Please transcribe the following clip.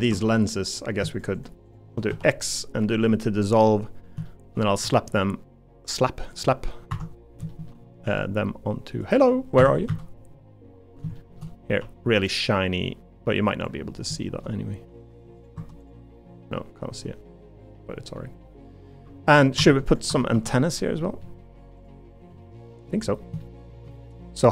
these lenses, I guess we could do X and do limited dissolve, and then I'll slap them onto, hello, where are you? Here, really shiny, but you might not be able to see that anyway. No, can't see it, but it's alright. And should we put some antennas here as well? I think so.